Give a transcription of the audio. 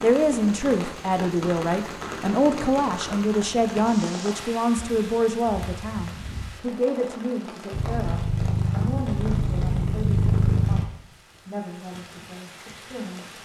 There is, in truth, added the wheelwright, an old calash under the shed yonder, which belongs to a bourgeois of the town, who gave it to me to take care of. I'm only used to it on the 30th of the month. Never let it